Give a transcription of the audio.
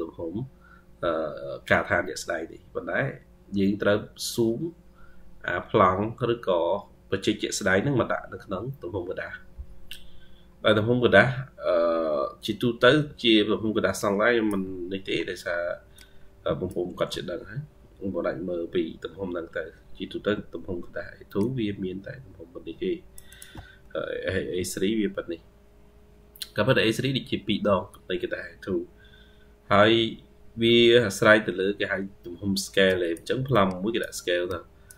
home cả than để đây đi vấn đấy nhưng ta xuống plong rồi có và chỉ đây nó mà đã được nắng tụi home đã tại tụi home đã chỉ tu tới chia tụi home đã xong đấy mình để thế để sao bông home còn chuyện đằng ấy một đại mờ bị tụi home đang tới chỉ tu tới tụi home đã thú vi miền tại tụi home bên đây ấy xử lý việc này các bạn ấy xử lý đi chỉ bị đòn đây cái đại thú hay vì slide từ lưỡi cái hai tụm home scale này chống lòng với cái đại scale thôi